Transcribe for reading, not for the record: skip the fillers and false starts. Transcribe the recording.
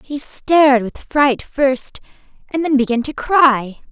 He stared with fright first, and then began to cry.